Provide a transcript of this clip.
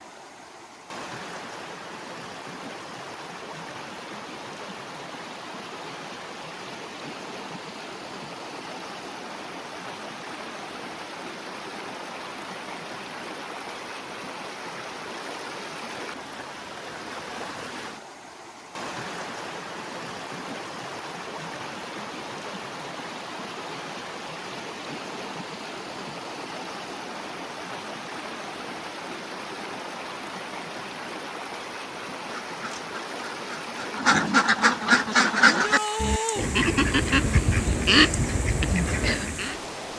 (no speech)